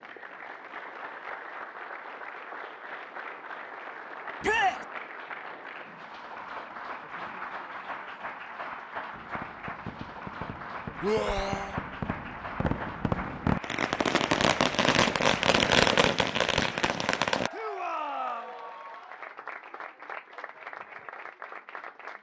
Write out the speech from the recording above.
Pass!